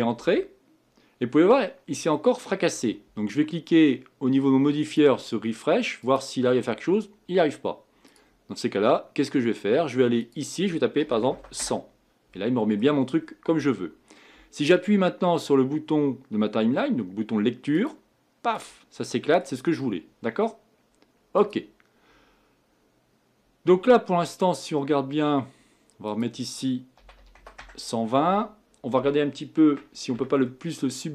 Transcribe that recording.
Entrée. Et vous pouvez voir, il s'est encore fracassé. Donc je vais cliquer au niveau de mon modifieur sur Refresh, voir s'il arrive à faire quelque chose. Il n'y arrive pas. Dans ces cas-là, qu'est-ce que je vais faire? Je vais aller ici, je vais taper par exemple 100. Et là, il me remet bien mon truc comme je veux. Si j'appuie maintenant sur le bouton de ma timeline, donc bouton lecture, paf, ça s'éclate, c'est ce que je voulais. D'accord? Ok. Donc là, pour l'instant, si on regarde bien, on va remettre ici 120. On va regarder un petit peu si on ne peut pas le plus le subir.